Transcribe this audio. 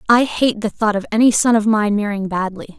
I hate the thought of any son of mine marrying badly.